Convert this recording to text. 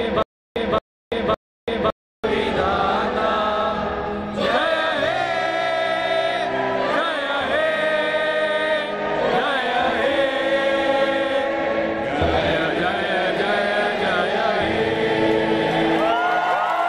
(no speech)